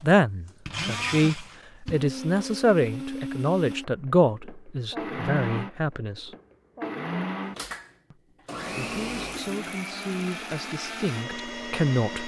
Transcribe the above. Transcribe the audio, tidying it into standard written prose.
"Then," said she, "it is necessary to acknowledge that God is very happiness. What is so conceived as distinct cannot